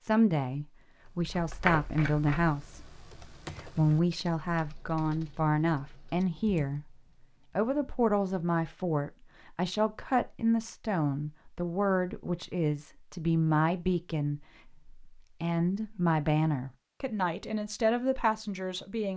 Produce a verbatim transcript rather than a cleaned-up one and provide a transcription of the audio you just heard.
Someday we shall stop and build a house, when we shall have gone far enough. And here, over the portals of my fort, I shall cut in the stone the word which is to be my beacon and my banner. At night, and instead of the passengers being